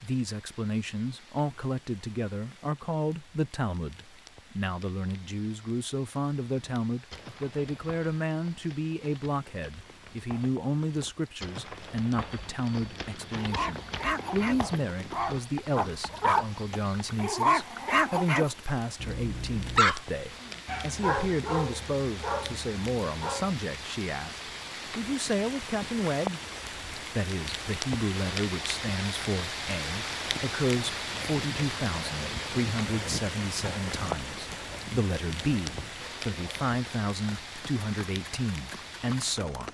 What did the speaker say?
These explanations, all collected together, are called the Talmud. Now the learned Jews grew so fond of their Talmud that they declared a man to be a blockhead if he knew only the scriptures and not the Talmud explanation. Louise Merrick was the eldest of Uncle John's nieces, having just passed her 18th birthday. As he appeared indisposed to say more on the subject, she asked, "Did you sail with Captain Wegg?" That is, the Hebrew letter which stands for A occurs 42,377 times, the letter B 35,218, and so on.